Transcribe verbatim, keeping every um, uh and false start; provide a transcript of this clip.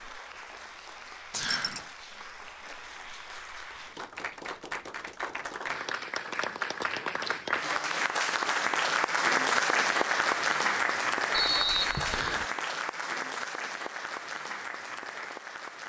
(no speech)